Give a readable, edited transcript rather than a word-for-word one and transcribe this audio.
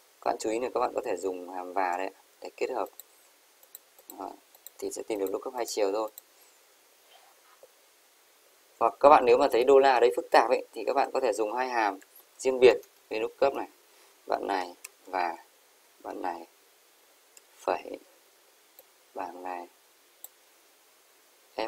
Các bạn chú ý là các bạn có thể dùng hàm và đấy để kết hợp thì sẽ tìm được lookup hai chiều thôi. Hoặc các bạn nếu mà thấy đô la ở đây phức tạp ấy thì các bạn có thể dùng hai hàm riêng biệt về lookup này, bạn này và bạn này phẩy bảng này